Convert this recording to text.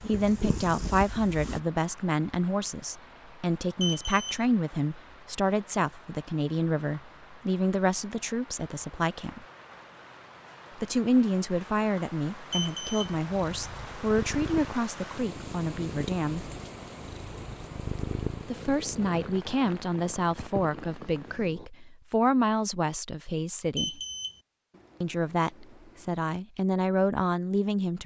He then picked out 500 of the best men and horses, and taking his pack train with him, started south for the Canadian River, leaving the rest of the troops at the supply camp. The 2 Indians who had fired at me and had killed my horse were retreating across the creek on a beaver dam. The first night we camped on the South Fork of Big Creek, 4 miles west of Hays City. "Danger of that," said I, and then I rode on, leaving him to